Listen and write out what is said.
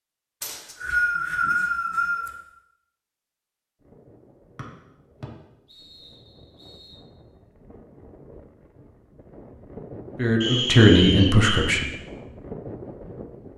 Spirit of tyranny and proscription.